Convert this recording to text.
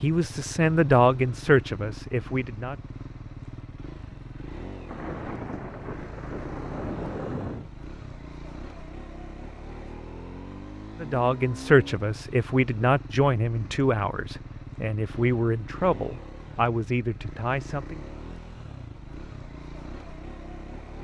He was to send the dog in search of us if we did not. Join him in 2 hours, and if we were in trouble, I was either to tie something